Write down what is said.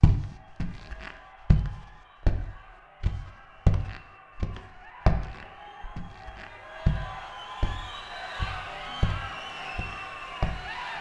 (no speech)